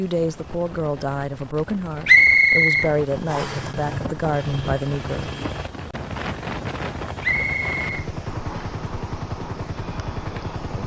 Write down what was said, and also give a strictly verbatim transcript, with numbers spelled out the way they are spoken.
few days the poor girl died of a broken heart and was buried at night at the back of the garden by the Negro.